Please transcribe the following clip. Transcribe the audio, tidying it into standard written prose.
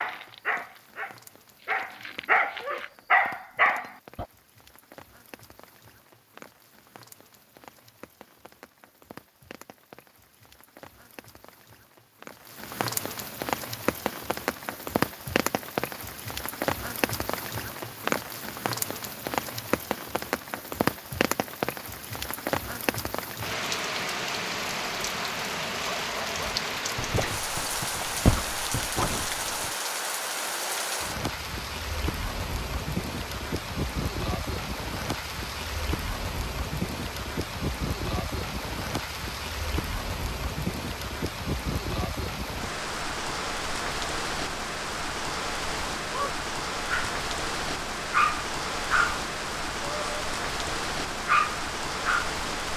(no speech)